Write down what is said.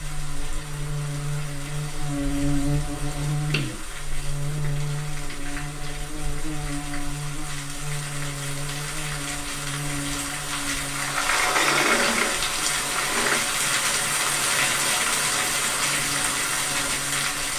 (no speech)